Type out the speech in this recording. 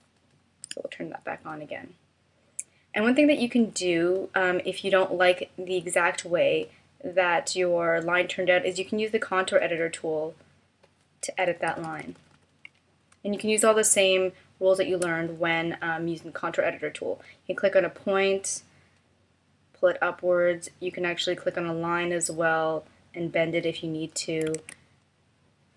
So we'll turn that back on again. And one thing that you can do if you don't like the exact way that your line turned out is you can use the contour editor tool to edit that line. And you can use all the same rules that you learned when using the contour editor tool. You can click on a point, pull it upwards. You can actually click on a line as well and bend it if you need to.